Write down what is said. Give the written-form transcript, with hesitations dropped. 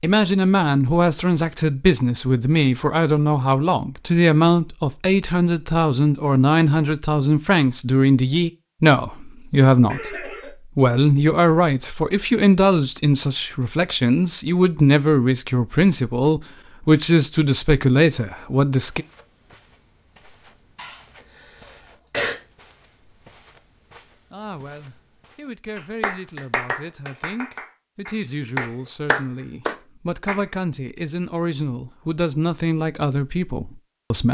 Imagine a man who has transacted business with me for I don't know how long, to the amount of 800,000 or 900,000 francs during the year. No, you have not. Well, you are right, for if you indulged in such reflections, you would never risk your principal, which is to the speculator what the well, he would care very little about it, I think. It is usual, certainly. But Cavalcanti is an original who does nothing like other people.